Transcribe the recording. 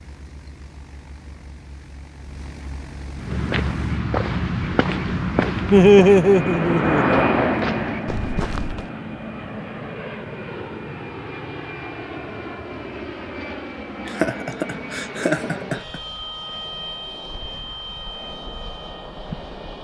(no speech)